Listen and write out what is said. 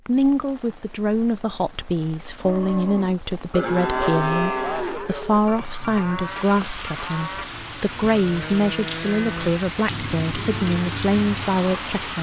Mingled with the drone of the hot bees falling in and out of the big red peonies, the far-off sound of grass cutting, the grave measured soliloquy of a blackbird hidden in the flame-flowered chestnut.